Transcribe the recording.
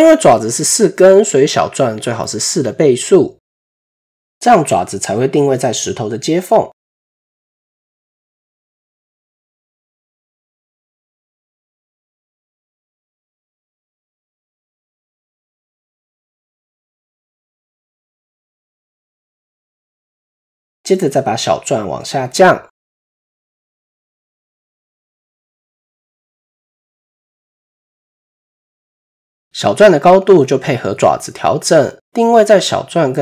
因为爪子是4根，所以小篆最好是4的倍数，这样爪子才会定位在石头的接缝。接着再把小篆往下降，小篆的高度就配合爪子调整，定位在小篆跟